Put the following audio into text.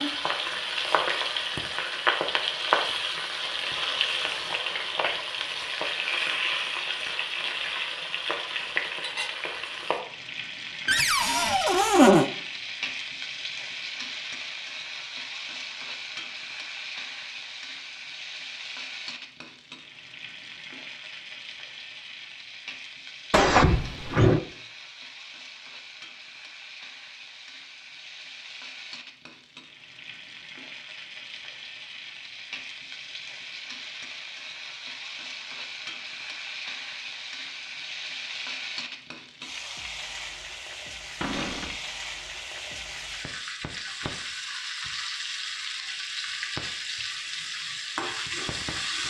(no speech)